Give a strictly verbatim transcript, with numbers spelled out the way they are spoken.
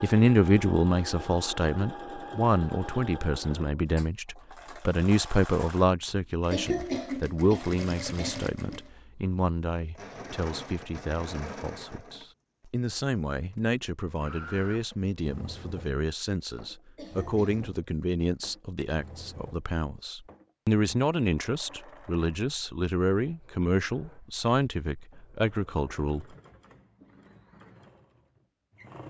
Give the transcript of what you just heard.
If an individual makes a false statement, one or twenty persons may be damaged, but a newspaper of large circulation that willfully makes a misstatement in one day tells fifty thousand falsehoods. In the same way, nature provided various mediums for the various senses, according to the convenience of the acts of the powers. There is not an interest, religious, literary, commercial, scientific, agricultural,